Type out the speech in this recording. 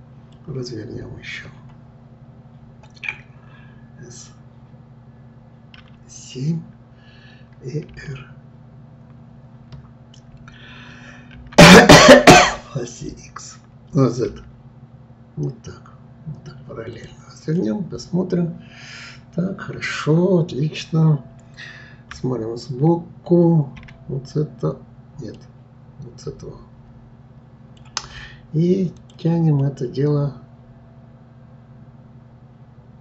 Let's get here we show. С 7 и R. Оси X. Ну, Z. Вот так. Вот так параллельно. Развернем, посмотрим. Так, хорошо, отлично. Смотрим сбоку. Вот это. Нет. Вот с этого. И тянем это дело